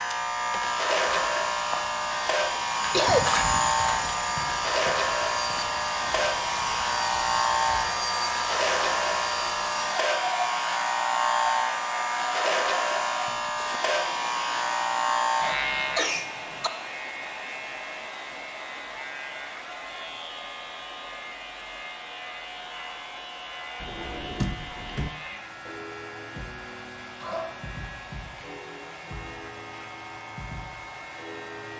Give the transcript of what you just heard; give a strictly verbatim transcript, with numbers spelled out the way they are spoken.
(no speech)